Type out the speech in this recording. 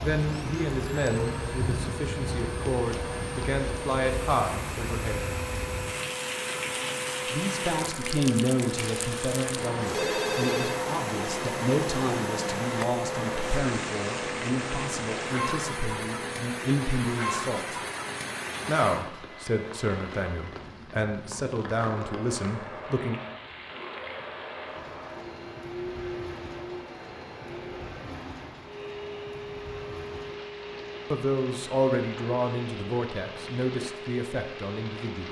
Then he and his men, with a sufficiency of cord, began to fly it high overhead. These facts became known to the Confederate government, and it was obvious that no time was to be lost in preparing for, and if possible, anticipating the impending assault. "Now," said Sir Nathaniel, and settled down to listen, looking. Of those already drawn into the vortex noticed the effect on individuals.